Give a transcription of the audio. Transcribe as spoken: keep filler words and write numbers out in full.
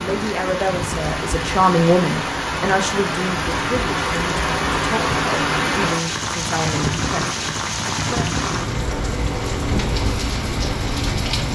Lady Arabella, sir, is a charming woman, and I should have deemed it a privilege for you to talk to her, even since I am in the press.